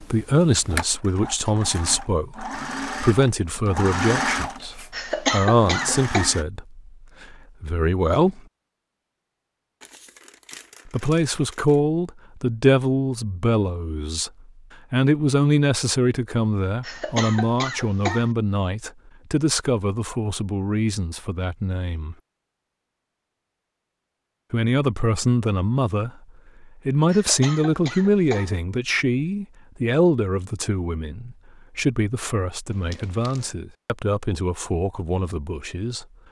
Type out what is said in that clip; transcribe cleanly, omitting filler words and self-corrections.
The earnestness with which Thomasin spoke prevented further objections. Her aunt simply said, "Very well." The place was called the Devil's Bellows, and it was only necessary to come there on a March or November night to discover the forcible reasons for that name. To any other person than a mother, it might have seemed a little humiliating that she, the elder of the two women, should be the first to make advances. Stepped up into a fork of one of the bushes,